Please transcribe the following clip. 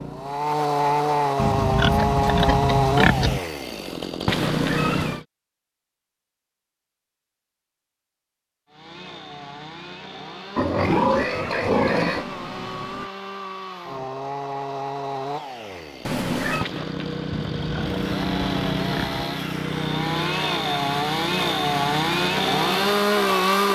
(no speech)